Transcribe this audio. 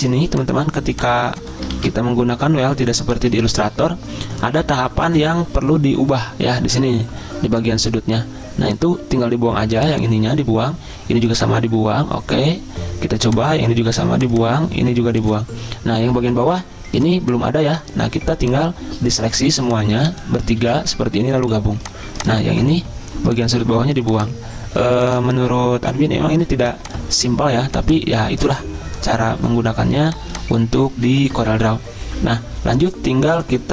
sini teman-teman, ketika kita menggunakan WL tidak seperti di Illustrator, ada tahapan yang perlu diubah ya di sini di bagian sudutnya. Nah, itu tinggal dibuang aja, yang ininya dibuang, ini juga sama dibuang. Oke, kita coba yang ini juga sama dibuang, ini juga dibuang. Nah, yang bagian bawah ini belum ada ya. Nah, kita tinggal diseleksi semuanya bertiga seperti ini lalu gabung. Nah, yang ini bagian sudut bawahnya dibuang. Menurut admin memang ini tidak simpel ya, tapi ya itulah cara menggunakannya untuk di CorelDRAW. Nah, lanjut tinggal kita